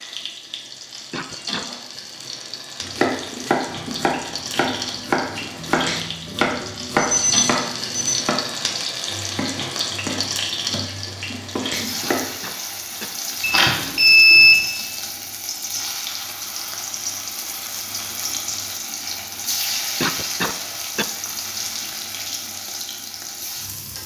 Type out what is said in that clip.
(no speech)